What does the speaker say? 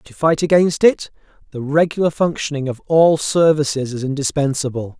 To fight against it, the regular functioning of all services is indispensable.